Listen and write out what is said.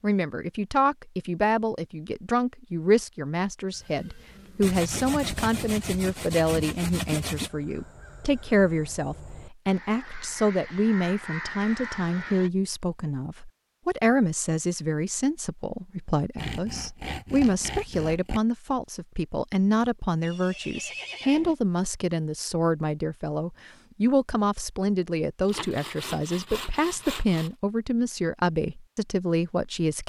Remember, if you talk, if you babble, if you get drunk, you risk your master's head, who has so much confidence in your fidelity and who answers for you. Take care of yourself, and act so that we may from time to time hear you spoken of." "What Aramis says is very sensible," replied Athos. "We must speculate upon the faults of people, and not upon their virtues. Handle the musket and the sword, my dear fellow. You will come off splendidly at those two exercises, but pass the pen over to Monsieur Abbé. Positively, what she is